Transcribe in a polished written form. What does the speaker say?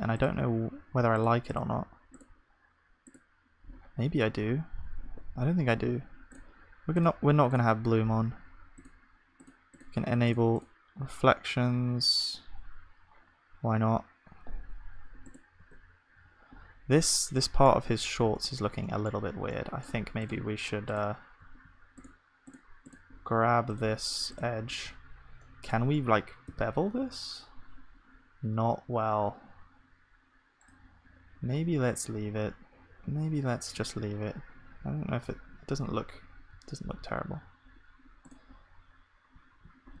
and I don't know whether I like it or not. Maybe I do. I don't think I do. We're not going to have bloom on. We can enable reflections. Why not? This part of his shorts is looking a little bit weird. I think maybe we should grab this edge. Can we like bevel this? Not well. Maybe let's leave it. Maybe let's just leave it. I don't know if it doesn't look terrible.